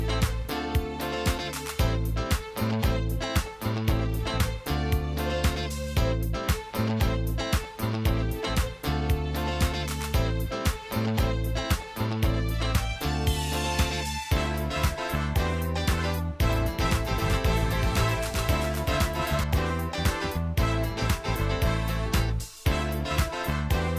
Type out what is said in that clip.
(no speech)